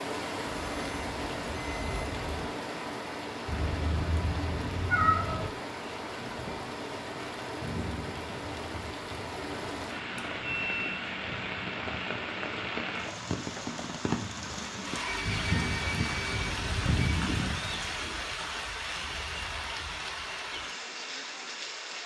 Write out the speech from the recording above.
(no speech)